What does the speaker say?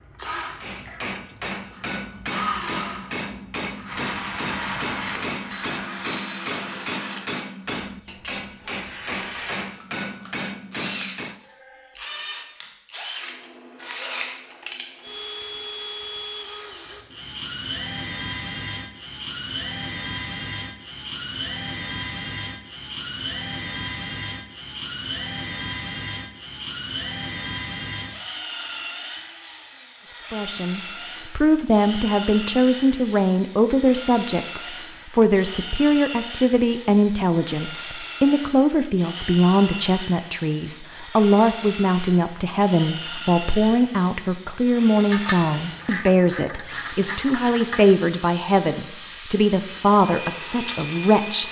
Prove them to have been chosen to reign over their subjects for their superior activity and intelligence. In the clover fields beyond the chestnut trees, a lark was mounting up to heaven while pouring out her clear morning song. Who bears it is too highly favored by heaven to be the father of such a wretch